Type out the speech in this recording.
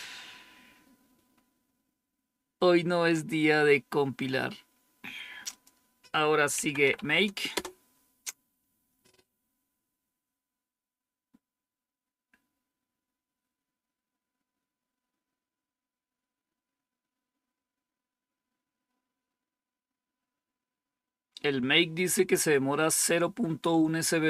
Hoy no es día de compilar. Ahora sigue make. El make dice que se demora 0.1 SB.